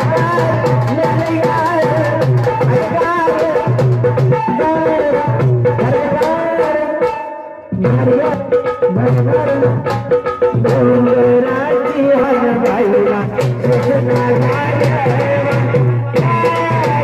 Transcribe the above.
(no speech)